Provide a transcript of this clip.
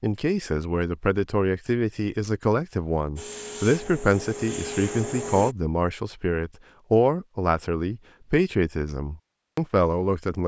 in cases where the predatory activity is a collective one. This propensity is frequently called the martial spirit, or, latterly, patriotism. Longfellow looked at